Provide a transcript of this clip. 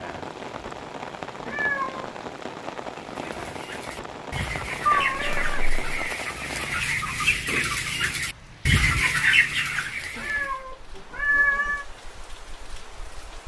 (no speech)